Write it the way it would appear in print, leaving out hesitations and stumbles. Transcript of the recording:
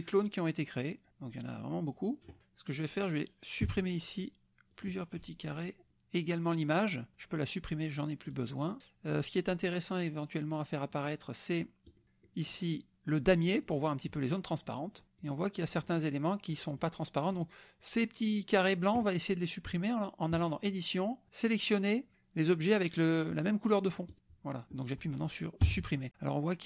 clones qui ont été créés, donc il y en a vraiment beaucoup. Ce que je vais faire, je vais supprimer ici plusieurs petits carrés, également l'image, je peux la supprimer, j'en ai plus besoin. Ce qui est intéressant éventuellement à faire apparaître, c'est ici le damier pour voir un petit peu les zones transparentes, et on voit qu'il y a certains éléments qui ne sont pas transparents, donc ces petits carrés blancs, on va essayer de les supprimer en allant dans édition, sélectionner les objets avec la même couleur de fond. Voilà, donc j'appuie maintenant sur supprimer. Alors on voit qu'il